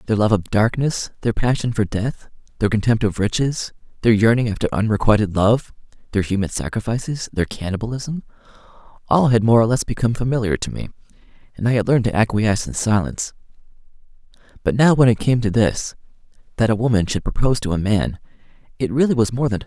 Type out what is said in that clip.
their love of darkness, their passion for death, their contempt of riches, their yearning after unrequited love, their human sacrifices, their cannibalism, all had more or less become familiar to me, and I had learned to acquiesce in silence. But now when it came to this, that a woman should propose to a man, it really was more than